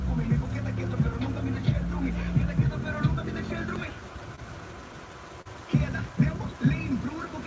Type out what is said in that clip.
(no speech)